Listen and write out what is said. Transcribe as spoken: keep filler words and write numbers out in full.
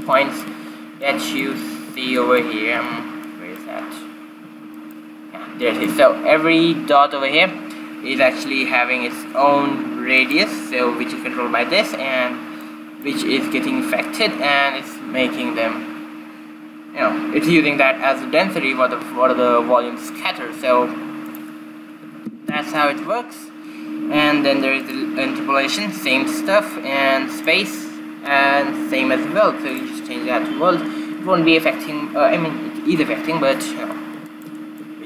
points that you see over here. Um, where is that? Yeah, there it is. So every dot over here is actually having its own radius, so which is controlled by this, and which is getting affected, and it's making them, you know, it's using that as a density for the for the volume scatter. So that's how it works. And then there is the interpolation, same stuff, and space, and same as world. So you just change that to world. It won't be affecting. Uh, I mean, it is affecting, but you know.